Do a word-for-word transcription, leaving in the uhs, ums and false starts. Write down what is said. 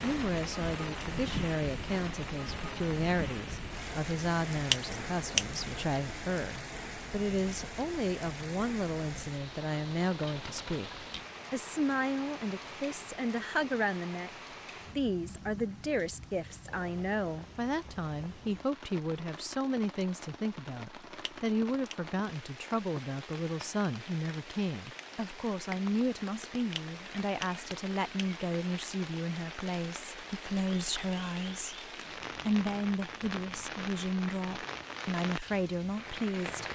Numerous are the traditionary accounts of his peculiarities, of his odd manners and customs, which I have heard; but it is only of one little incident that I am now going to speak. A smile and a kiss and a hug around the neck, these are the dearest gifts I know. By that time he hoped he would have so many things to think about that he would have forgotten to trouble about the little son who never came. Of course I knew it must be you, and I asked her to let me go and receive you in her place. He closed her eyes, and then the hideous vision dropped, and I'm afraid you're not pleased.